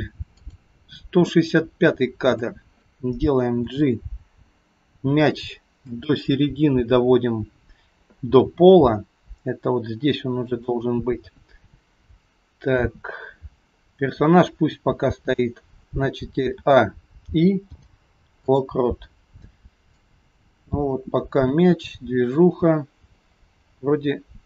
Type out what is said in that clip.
165-й кадр. Делаем G. Мяч до середины доводим до пола. Это вот здесь он уже должен быть. Так. Персонаж пусть пока стоит. Значит, А и локрот. Ну вот пока мяч, движуха. Вроде